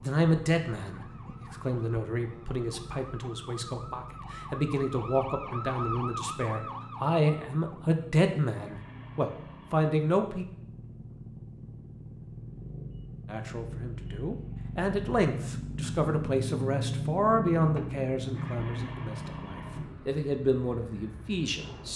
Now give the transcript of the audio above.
"Then I am a dead man," exclaimed the notary, putting his pipe into his waistcoat pocket and beginning to walk up and down the room in despair. "I am a dead man. Well, finding no people..." Natural for him to do, and at length discovered a place of rest far beyond the cares and clamors of domestic life. If he had been one of the Ephesians,